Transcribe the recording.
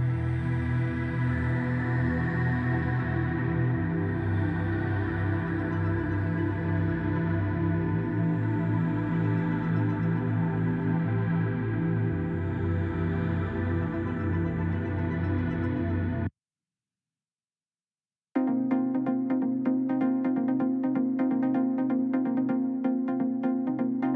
(no speech)